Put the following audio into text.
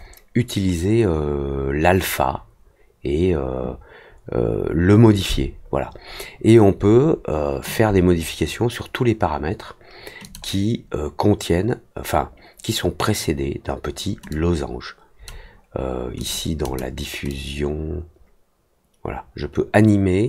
utiliser l'alpha et le modifier. Voilà. Et on peut faire des modifications sur tous les paramètres qui qui sont précédés d'un petit losange. Ici dans la diffusion, voilà, je peux animer